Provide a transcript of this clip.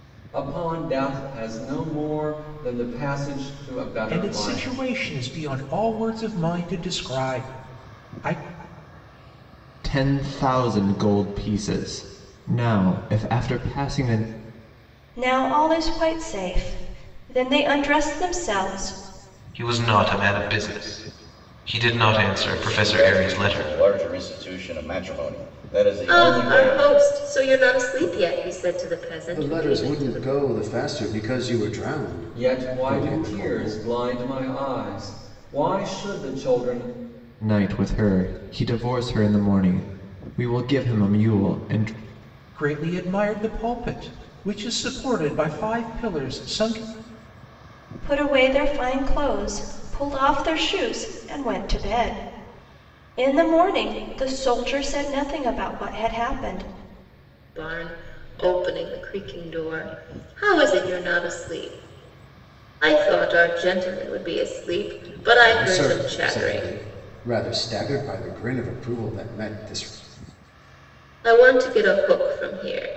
Upon death as no more than the passage to a better life. And its situation is beyond all words of mine to describe. 10,000 gold pieces. Now, if after passing the... Now all is quite safe. Then they undressed themselves. He was not a man of business. He did not answer Professor Airy's letter. A larger institution of matrimony. That is the only way. Our host, so you're not asleep yet, he said to the peasant. The letters wouldn't go the faster because you were drowned. Yet why do tears blind my eyes? Why should the children... Night with her. He divorced her in the morning. We will give him a mule and... Greatly admired the pulpit, which is supported by 5 pillars sunk... Put away their fine clothes, pulled off their shoes, and went to bed. In the morning, the soldier said nothing about what had happened. Barn, opening the creaking door. How is it you're not asleep? I thought our gentleman would be asleep, but I heard them chattering. Rather staggered by the grin of approval that met this. I want to get a hook from here.